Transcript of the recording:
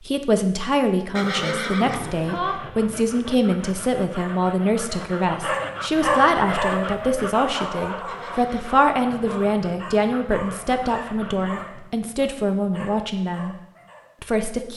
Heath was entirely conscious the next day when Susan came in to sit with him while the nurse took her rest. She was glad afterward that this was all she did, for at the far end of the veranda, Daniel Burton stepped out from a door and stood for a moment watching them. First,